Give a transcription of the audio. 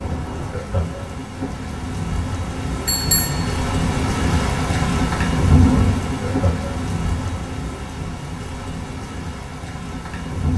(no speech)